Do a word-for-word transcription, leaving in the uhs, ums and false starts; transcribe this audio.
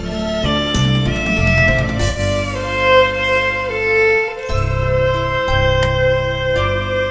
(no speech)